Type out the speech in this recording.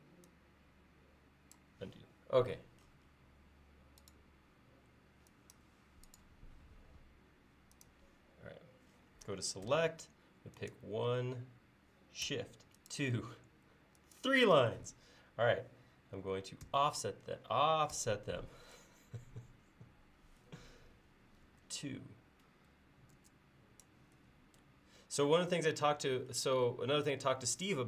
Continue. Okay. All right. Go to select. We pick 1, shift, 2, 3 lines. All right. I'm going to offset them. 2. So one of the things another thing I talked to Steve about